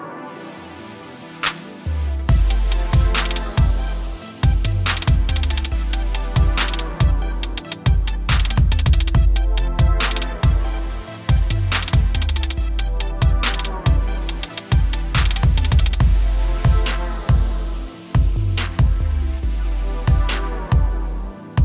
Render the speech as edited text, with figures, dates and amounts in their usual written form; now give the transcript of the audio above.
(no speech)